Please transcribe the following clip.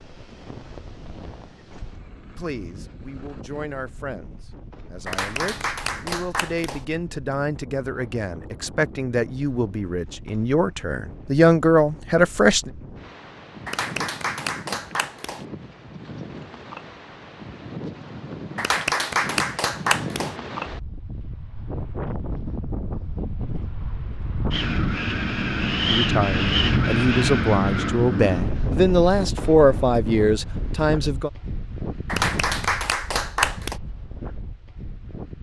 Please, we will join our friends. As I am rich, we will today begin to dine together again, expecting that you will be rich in your turn. The young girl had a fresh... retired, and he was obliged to obey. Within the last 4 or 5 years, times have gone...